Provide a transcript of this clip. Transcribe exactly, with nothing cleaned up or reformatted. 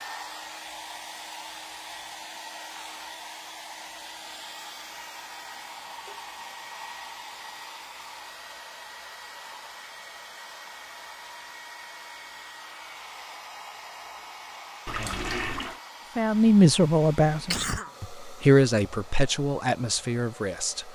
Found me miserable about it. Here is a perpetual atmosphere of rest.